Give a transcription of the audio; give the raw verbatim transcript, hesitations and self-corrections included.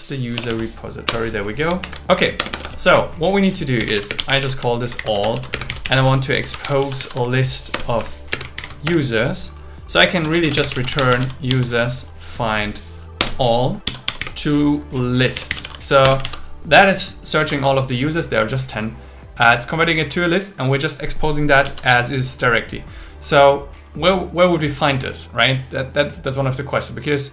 the user repository. There we go. Okay, so what we need to do is I just call this all, and I want to expose a list of users. So I can really just return users find all to list. So that is searching all of the users. There are just ten. Uh, it's converting it to a list, and we're just exposing that as is directly. So where, where would we find this, right? That, that's, that's one of the questions, because